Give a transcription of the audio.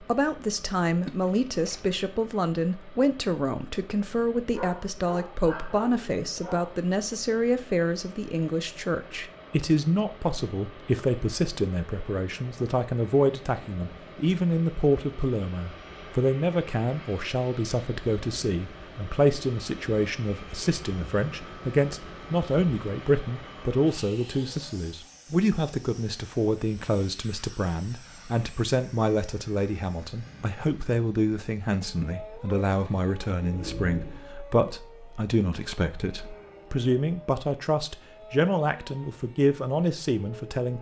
About this time, Mellitus, Bishop of London, went to Rome to confer with the Apostolic Pope Boniface about the necessary affairs of the English Church. It is not possible, if they persist in their preparations, that I can avoid attacking them, even in the port of Palermo, for they never can or shall be suffered to go to sea, and placed in a situation of assisting the French against not only Great Britain, but also the two Sicilies. Will you have the goodness to forward the enclosed to Mr. Brand, and to present my letter to Lady Hamilton? I hope they will do the thing handsomely, and allow of my return in the spring, but I do not expect it. Presuming, but I trust, General Acton will forgive an honest seaman for telling